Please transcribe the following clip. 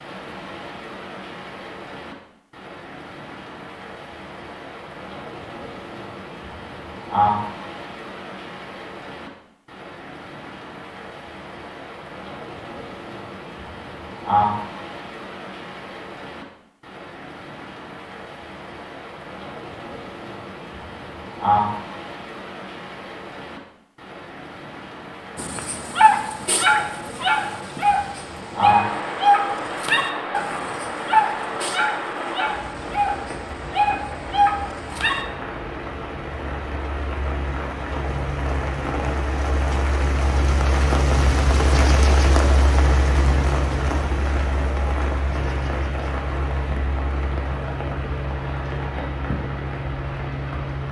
(no speech)